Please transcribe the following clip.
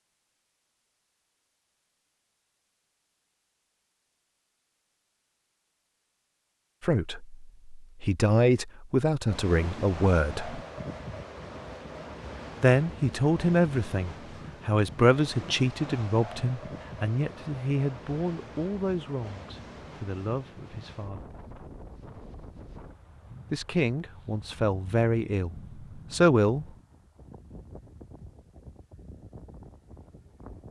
Throat. He died without uttering a word. Then he told him everything, how his brothers had cheated and robbed him, and yet he had borne all those wrongs for the love of his father. This king once fell very ill, so ill